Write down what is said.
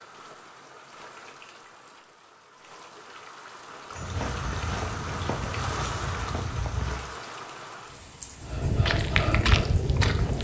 (no speech)